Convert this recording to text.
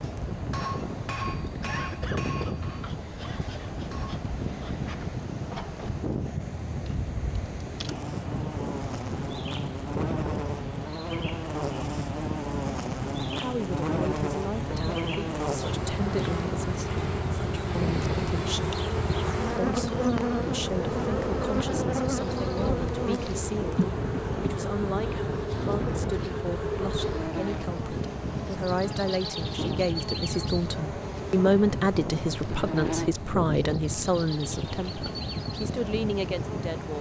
Harry would have laid his life at her feet with such tender glances, such fond attention. Also, it showed a fatal consciousness of something more, to be concealed. It was unlike her. Margaret stood before her, blushing like any culprit, with her eyes dilating as she gazed at Mrs. Thornton. Every moment added to his repugnance, his pride, and his sullenness of temper. She stood leaning against the dead wall,